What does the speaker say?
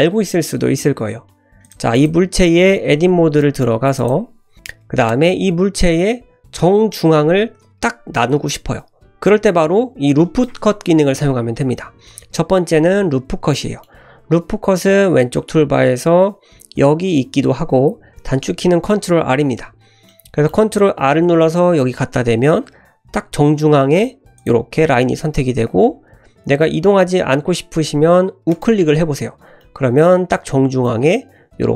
알고 있을 수도 있을 거예요. 자, 이 물체의 에딧 모드를 들어가서 그 다음에 이 물체의 정중앙을 딱 나누고 싶어요. 그럴 때 바로 이 루프 컷 기능을 사용하면 됩니다. 첫 번째는 루프 컷이에요. 루프 컷은 왼쪽 툴바에서 여기 있기도 하고 단축키는 컨트롤 R입니다. 그래서 컨트롤 R을 눌러서 여기 갖다 대면 딱 정중앙에 이렇게 라인이 선택이 되고, 내가 이동하지 않고 싶으시면 우클릭을 해보세요. 그러면 딱 정중앙에